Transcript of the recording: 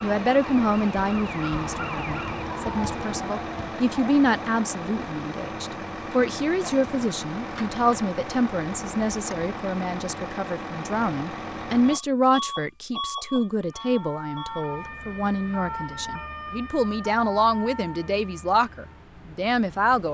"You had better come home and dine with me, Mr. Warden," said Mr. Percival, "if you be not absolutely engaged. For here is your physician, who tells me that temperance is necessary for a man just recovered from drowning, and Mr. Rochfort keeps too good a table, I am told, for one in your condition." "He'd pull me down along with him to Davy's locker. Damme if I'll go